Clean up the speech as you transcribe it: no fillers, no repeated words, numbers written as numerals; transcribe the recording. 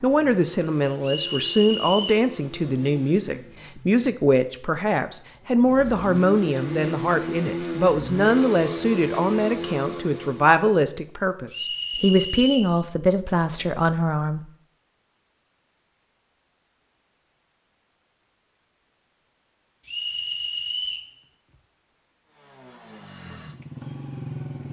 No wonder the sentimentalists were soon all dancing to the new music which, perhaps, had more of the harmonium than the harp in it, but was none the less suited on that account to its revivalistic purpose. He was peeling off the bit of plaster on her arm.